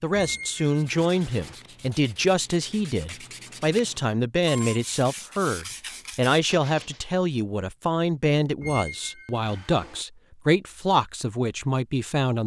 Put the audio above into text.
The rest soon joined him and did just as he did. By this time, the band made itself heard, and I shall have to tell you what a fine band it was. Wild ducks, great flocks of which might be found on